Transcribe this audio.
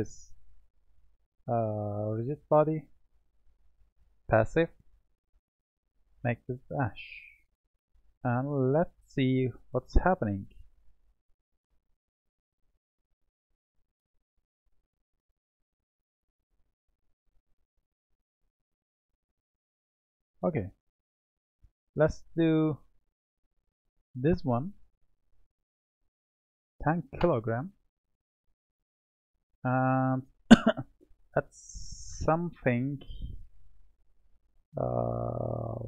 this rigid body, passive, make this dash, and let's see what's happening. Okay, let's do this one, 10 kilogram, and that's something